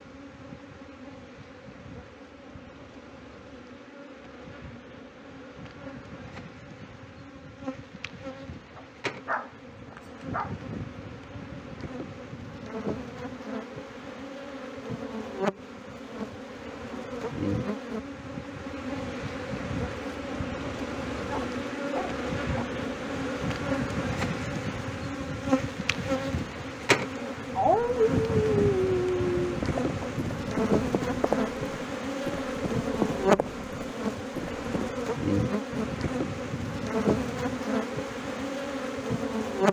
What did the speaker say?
(no speech)